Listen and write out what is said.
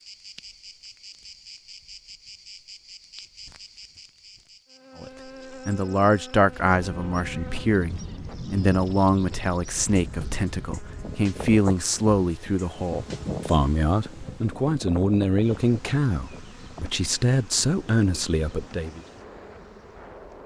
And the large dark eyes of a Martian peering, and then a long metallic snake of tentacle came feeling slowly through the hole. Farmyard, and quite an ordinary looking cow, which he stared so earnestly up at Davy.